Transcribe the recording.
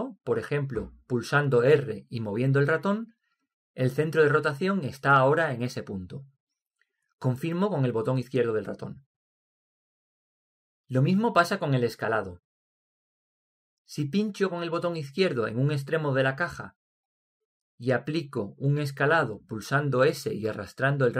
por ejemplo, pulsando R y moviendo el ratón, el centro de rotación está ahora en ese punto. Confirmo con el botón izquierdo del ratón. Lo mismo pasa con el escalado. Si pincho con el botón izquierdo en un extremo de la caja y aplico un escalado pulsando S y arrastrando el